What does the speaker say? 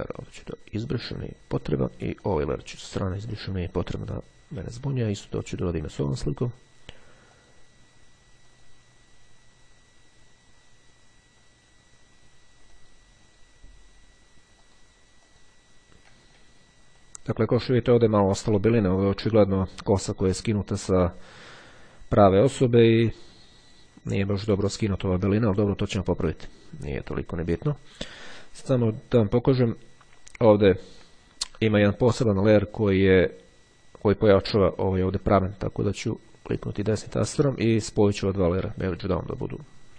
Ovdje izbrišeni potreban i ovaj lerić sa strane izbrišeni je potreban da mene zbunja. Isto to ću da radim s ovom slikom. Dakle, kao što vidite, ovdje je malo ostalo beline, ovo je očigledno kosa koja je skinuta sa prave osobe i nije baš dobro skinuta ova belina, ali dobro, to ćemo popraviti. Nije toliko nebitno. Samo da vam pokažem, ovdje ima jedan poseban layer koji pojačava ovaj ovdje pramen, tako da ću kliknuti desnim tasterom i spojit ću ova dva layera, ja ću da vam da budu